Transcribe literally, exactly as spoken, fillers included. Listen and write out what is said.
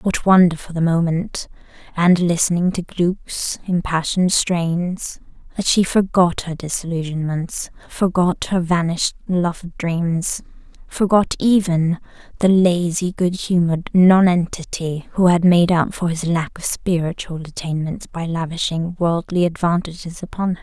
What wonder for the moment, and listening to Gluck's impassioned strains, that she forgot her disillusionments, forgot her vanished love dreams, forgot even the lazy, good-humoured nonentity who had made up for his lack of spiritual attainments by lavishing worldly advantages upon her.